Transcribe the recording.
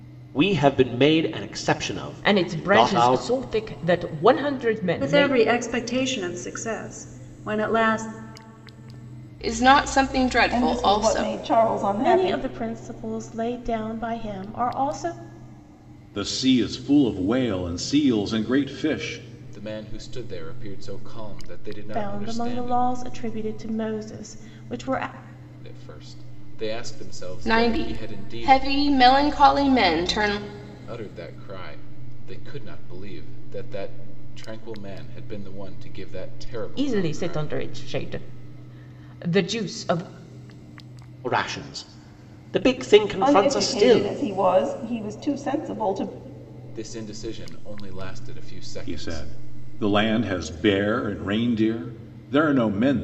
We have been made an exception of. And its branches so thick that 100 men... With every expectation of success, when at last... Is not something dreadful also. What made Charles unhappy. Many of the principles laid down by him are also... The sea is full of whale and seals and great fish. The man who stood there appeared so calm that they did not understand. Found among the laws attributed to Moses, which were... At first, they asked themselves 90 he had indeed... Heavy, melancholy men uttered that cry. They could not believe that that tranquil man had been the one to give that terrible... Easily sit under its shade. The juice of... rations. The big thing confronts us still. As he was too sensible to... This indecision only lasted a few seconds. He said, the land has bear and reindeer. There are no men